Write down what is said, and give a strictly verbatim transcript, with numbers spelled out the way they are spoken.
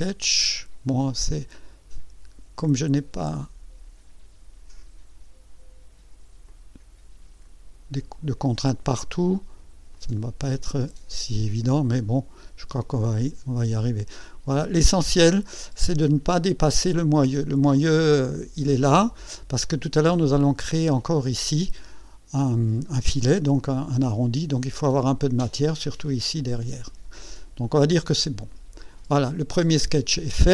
sketch. Bon, c'est comme je n'ai pas de contraintes partout, ça ne va pas être si évident, mais bon, je crois qu'on va y, on va y arriver. Voilà, l'essentiel, c'est de ne pas dépasser le moyeu. Le moyeu, il est là, parce que tout à l'heure, nous allons créer encore ici un, un filet, donc un, un arrondi, donc il faut avoir un peu de matière, surtout ici derrière. Donc on va dire que c'est bon. Voilà, le premier sketch est fait.